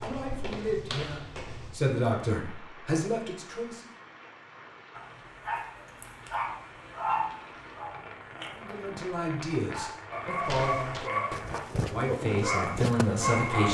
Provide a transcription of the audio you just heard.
"Life lived here," said the doctor, "has left its traces. Fundamental ideas have fallen. White face and feeling the suffocation.